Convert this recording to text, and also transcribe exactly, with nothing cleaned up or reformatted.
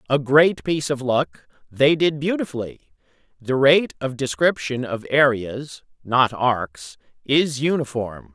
A great piece of luck. They did beautifully. The rate of description of areas, not arcs, is uniform.